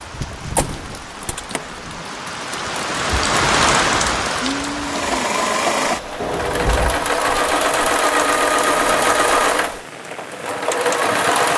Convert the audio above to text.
(no speech)